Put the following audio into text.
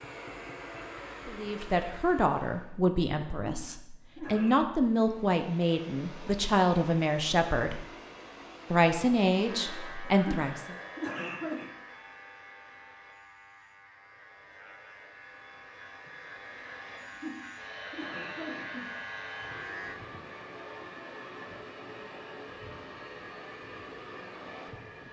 believed that her daughter would be empress, and not the milk-white maiden, the child of a mere shepherd, thrice in age and thrice in...